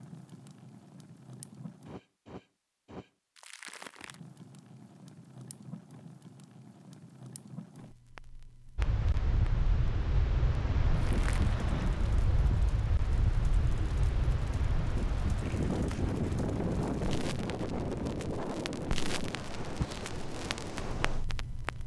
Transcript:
(no speech)